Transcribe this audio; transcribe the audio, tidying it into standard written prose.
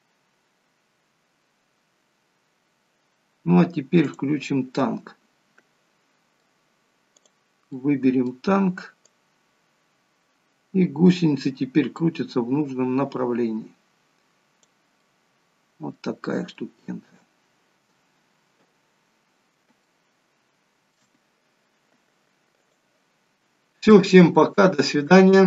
Ну а теперь включим танк. Выберем танк. И гусеницы теперь крутятся в нужном направлении. Вот такая штукенция. Все, всем пока, до свидания.